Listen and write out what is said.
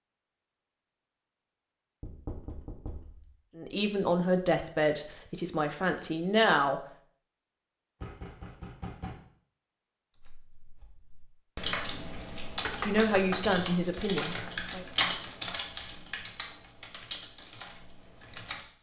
Even on her deathbed, it is my fancy now. You know how you stand in his opinion.